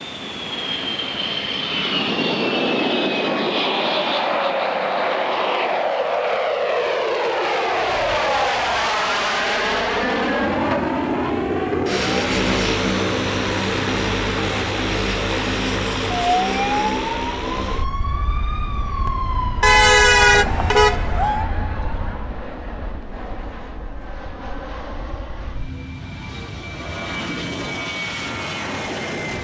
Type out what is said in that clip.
(no speech)